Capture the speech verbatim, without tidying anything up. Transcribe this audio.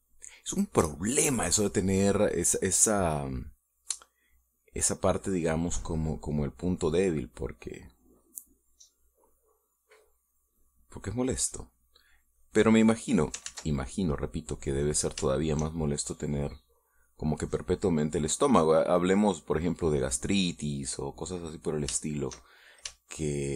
Es un problema eso de tener esa, esa, esa parte, digamos, como, como el punto débil, porque, porque es molesto. Pero me imagino, imagino, repito, que debe ser todavía más molesto tener como que perpetuamente el estómago. Hablemos, por ejemplo, de gastritis o cosas así por el estilo, que